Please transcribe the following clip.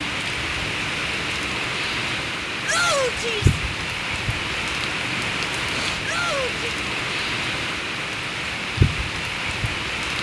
Oh, jeez!